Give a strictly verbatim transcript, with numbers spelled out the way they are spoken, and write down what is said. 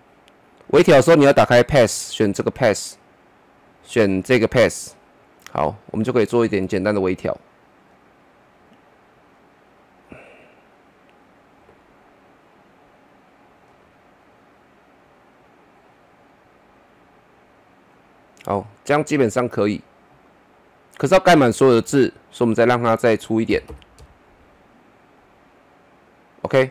微调的时候你要打开 Pass， 选这个 Pass， 选这个 Pass， 好，我们就可以做一点简单的微调。好，这样基本上可以。可是要盖满所有的字，所以我们再让它再粗一点。OK。